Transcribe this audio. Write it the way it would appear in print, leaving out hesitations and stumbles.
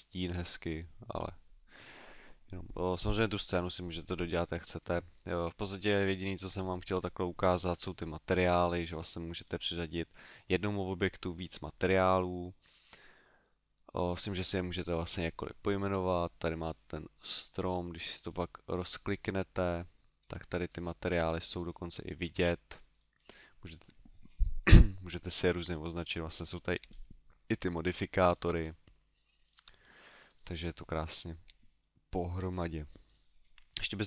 stín hezky, ale samozřejmě tu scénu si můžete dodělat, jak chcete. Jo, v podstatě jediné, co jsem vám chtěl takhle ukázat, jsou ty materiály, že vlastně můžete přiřadit jednomu objektu víc materiálů. Myslím, že si je můžete vlastně jakkoliv pojmenovat. Tady máte ten strom, když si to pak rozkliknete, tak tady ty materiály jsou dokonce i vidět. Můžete si je různě označit, vlastně jsou tady i ty modifikátory. Takže je to krásně pohromadě. Ještě